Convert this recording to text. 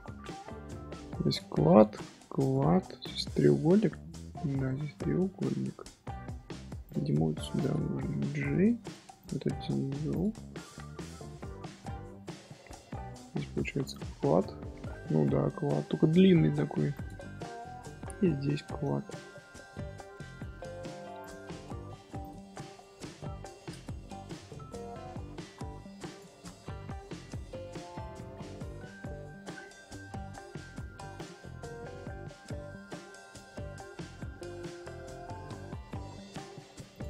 Здесь клад, здесь треугольник. Да, здесь треугольник. Видимо, вот сюда нужно G. Вот это внизу. Здесь получается клад. Ну да, клад. Только длинный такой. И здесь клад.